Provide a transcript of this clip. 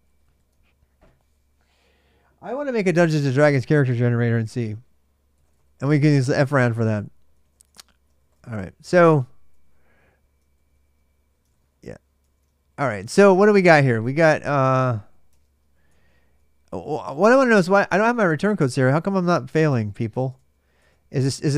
I want to make a Dungeons & Dragons character generator and see. And we can use the FRAN for that. Alright, so... yeah. Alright, so what do we got here? We got... what I want to know is why... I don't have my return codes here. How come I'm not failing, people? Is